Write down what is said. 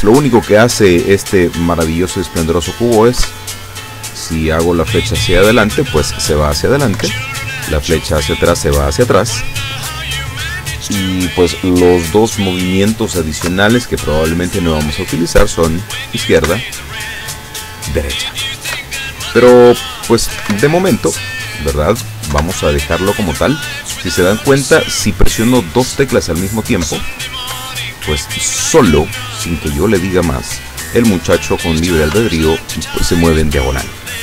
Lo único que hace este maravilloso y esplendoroso cubo es, si hago la flecha hacia adelante, pues se va hacia adelante, la flecha hacia atrás se va hacia atrás, y pues los dos movimientos adicionales que probablemente no vamos a utilizar son izquierda, derecha. Pero pues de momento, ¿verdad? Vamos a dejarlo como tal. Si se dan cuenta, si presiono dos teclas al mismo tiempo, pues solo, sin que yo le diga más, el muchacho con libre albedrío pues se mueve en diagonal.